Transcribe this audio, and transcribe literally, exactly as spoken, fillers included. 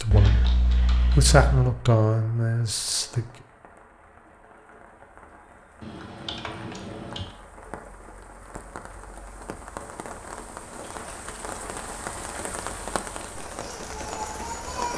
one. What's that not gone? There's the...